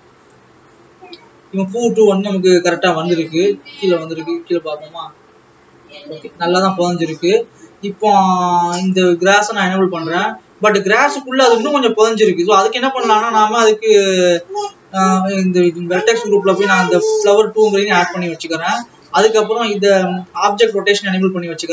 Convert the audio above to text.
இவன் 4 to 1 நமக்கு கரெக்டா வந்திருக்கு. கீழே வந்திருக்கு. கீழே பார்ப்போமா? ஓகே, நல்லா தான் புதஞ்சிருக்கு. இப்போ இந்த கிராஸை நான் எனேபிள் பண்றேன். பட் கிராஸுக்குள்ள அது இன்னும் கொஞ்சம் புதஞ்சிருக்கு. ஸோ அதுக்கு என்ன பண்ணலாம்னா நாம அதுக்கு இந்த வெர்டெக்ஸ் குரூப்ல போய் நான் இந்த ஃப்ளவர் 2 ஆட் பண்ணி வச்சுக்கிறேன். அதுக்கப்புறம் இந்த ஆப்ஜெக்ட் ரொட்டேஷன் எனேபிள் பண்ணி வச்சுக்கிறேன்.